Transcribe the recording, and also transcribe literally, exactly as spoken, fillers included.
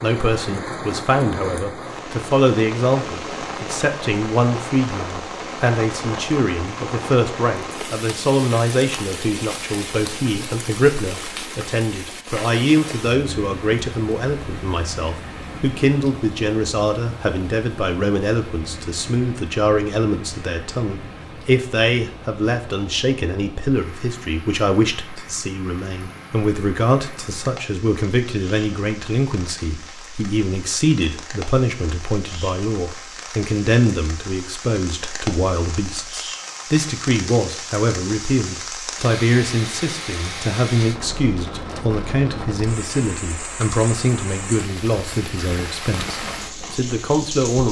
No person was found, however, to follow the example, excepting one freedman and a centurion of the first rank, at the solemnization of whose nuptials both he and Agrippina attended. For I yield to those who are greater and more eloquent than myself, who, kindled with generous ardour, have endeavoured by Roman eloquence to smooth the jarring elements of their tongue, if they have left unshaken any pillar of history which I wished to see remain. And with regard to such as were convicted of any great delinquency, he even exceeded the punishment appointed by law, and condemned them to be exposed to wild beasts. This decree was, however, repealed, Tiberius insisting to have him excused on account of his imbecility, and promising to make good his loss at his own expense. Did the consular ornament